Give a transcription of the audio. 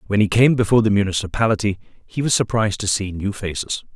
When he came before the municipality, he was surprised to see new faces.